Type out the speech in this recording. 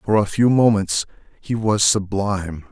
For a few moments he was sublime.